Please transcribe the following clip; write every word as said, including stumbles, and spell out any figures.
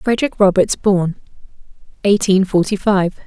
Frederick Roberts born, eighteen forty-five.